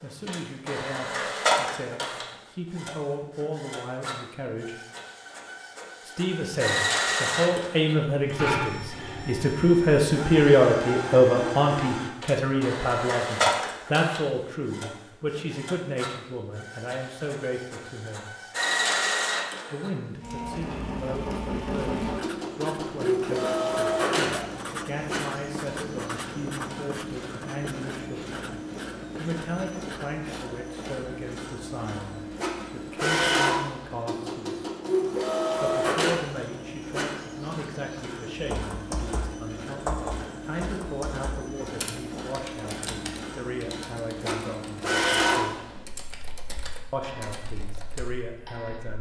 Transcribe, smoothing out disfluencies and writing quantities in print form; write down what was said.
as soon as you get out, keep control all the while of the carriage. Steve has said the whole aim of her existence is to prove her superiority over Auntie Katerina Pavlovna. That's all true, but she's a good-natured woman, and I am so grateful to her. The wind that seemed low dropped when it the gaslight settled on the Stephen first with an angry shift. The metallic clank of it fell against the side, with case car ceased. But before the mate, she felt not exactly ashamed, uncomfortable. Time to pour out the water to meet the washout, please. Daria Alexandrovna. Washout, please. Daria Alexandrovna.